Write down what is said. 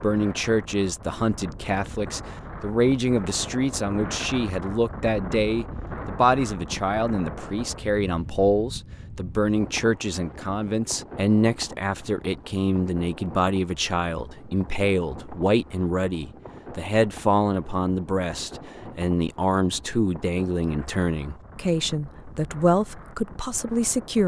burning churches, the hunted Catholics, the raging of the streets on which she had looked that day, the bodies of the child and the priest carried on poles, the burning churches and convents, and next after it came the naked body of a child, impaled, white and ruddy, the head fallen upon the breast, and the arms too dangling and turning. The wealth could possibly secure